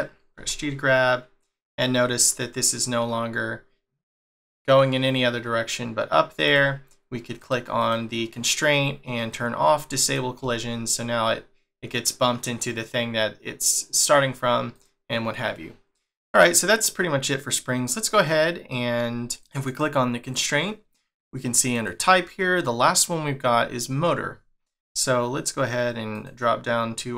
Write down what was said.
press G to grab, and notice that this is no longer going in any other direction but up there. We could click on the constraint and turn off disable collisions, so now it gets bumped into the thing that it's starting from and what have you. Alright, so that's pretty much it for springs. Let's go ahead and if we click on the constraint, we can see under type here, the last one we've got is motor. So let's go ahead and drop down to